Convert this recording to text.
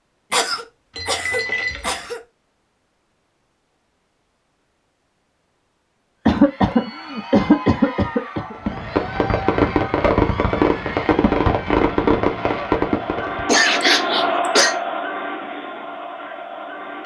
(no speech)